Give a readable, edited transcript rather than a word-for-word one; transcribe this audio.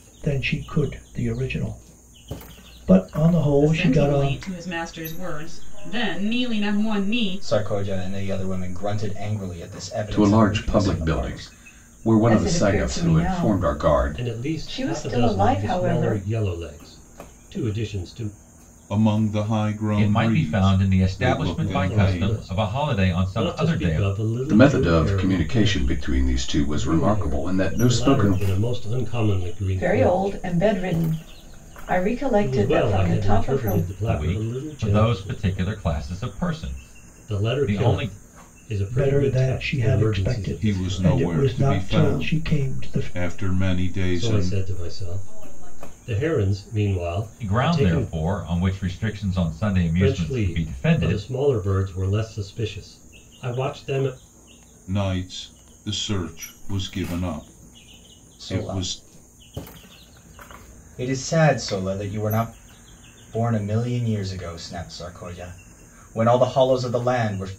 than she could the original. But on the whole, she got on to his master's words. Then, kneeling on one knee, Sarkoja and the other women grunted angrily at this evidence. To a large public building, where one of the Sayevs who had formed our guard. And at least she was still alive, however. Yellow legs. 2 additions to. Among the high-grown. It might be found in the establishment by custom of a holiday on some other day. The method of communication between these two was remarkable in that no spoken. Very old and bedridden. I recollected that from the top of her week for those particular classes of persons. The only is better than she had expected. He was nowhere to be found. She came to the after many days. So I said to myself. The herons, meanwhile, the ground therefore on which restrictions on Sunday amusements could be defended. The smaller birds were less suspicious. I watched them. Nights, the search was given up. It is sad, Sola, that you were not born 1,000,000 years ago, snapped Sarkoja, when all the hollows of the land were